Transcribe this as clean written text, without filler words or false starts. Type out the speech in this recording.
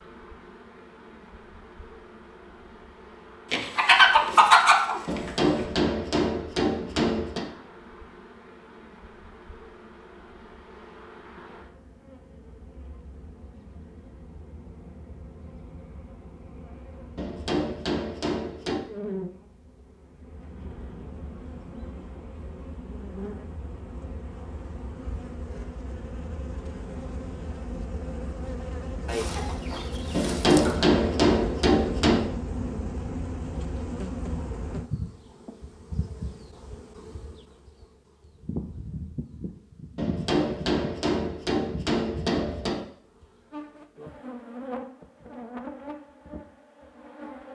(no speech)